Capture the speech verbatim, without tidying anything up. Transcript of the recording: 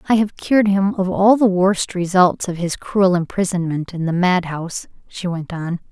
I have cured him of all the worst results of his cruel imprisonment in the madhouse," she went on.